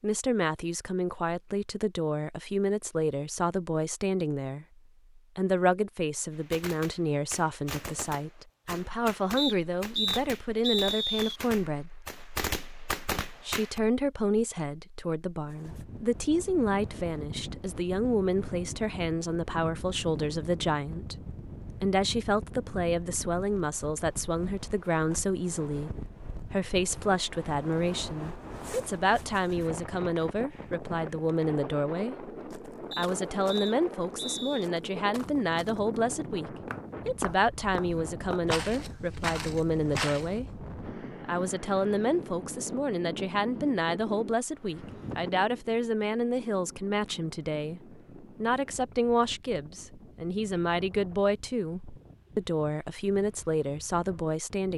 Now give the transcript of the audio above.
Mr. Matthews, coming quietly to the door a few minutes later, saw the boy standing there, and the rugged face of the big mountaineer softened at the sight. "I'm powerful hungry, though. You'd better put in another pan of cornbread." She turned her pony's head toward the barn. The teasing light vanished as the young woman placed her hands on the powerful shoulders of the giant, and as she felt the play of the swelling muscles that swung her to the ground so easily, her face flushed with admiration. "It's about time you was a-comin' over," replied the woman in the doorway. "I was a-tellin' the men folks this morning that you hadn't been nigh the whole blessed week." "It's about time you was a-comin' over," replied the woman in the doorway. "I was a-tellin' the men folks this morning that you hadn't been nigh the whole blessed week. I doubt if there's a man in the hills can match him today, not excepting Wash Gibbs, and he's a mighty good boy, too." The door, a few minutes later, saw the boy standing